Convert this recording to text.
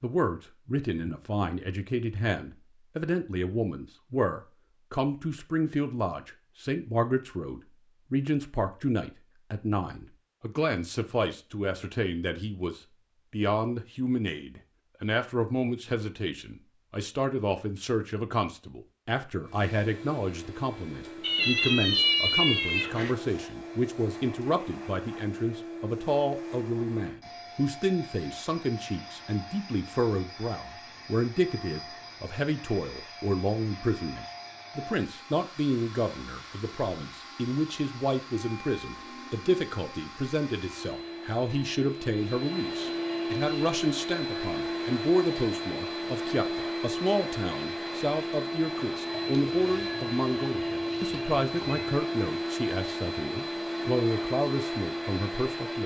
The words, written in a fine, educated hand, evidently a woman's, were, "Come to Springfield Lodge, St. Margaret's Road, Regent's Park, to-night at 9." A glance sufficed to ascertain that he was beyond human aid, and after a moment's hesitation, I started off in search of a constable. After I had acknowledged the compliment, we commenced a commonplace conversation, which was interrupted by the entrance of a tall, elderly man, whose thin face, sunken cheeks, and deeply furrowed brow were indicative of heavy toil or long imprisonment. The prince, not being governor of the province in which his wife was imprisoned, a difficulty presented itself how he should obtain her release. It had a Russian stamp upon it, and bore the postmark of Kyakhta, a small town south of Irkutsk, on the border of Mongolia. "Is surprised at my curt note?" she asked suddenly, blowing a cloud of smoke from her pursed-up lips.